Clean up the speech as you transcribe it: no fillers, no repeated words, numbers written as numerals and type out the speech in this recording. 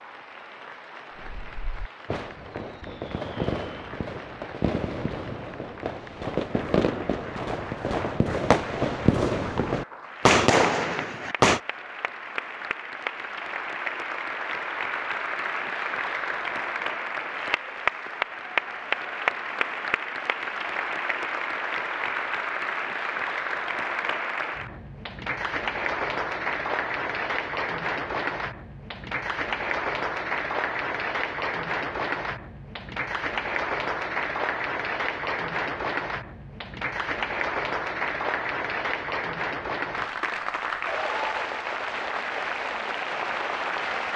(no speech)